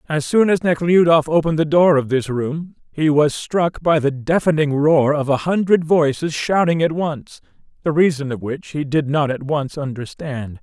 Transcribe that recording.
As soon as Nekhlyudov opened the door of this room, he was struck by the deafening roar of 100 voices shouting at once, the reason of which he did not at once understand.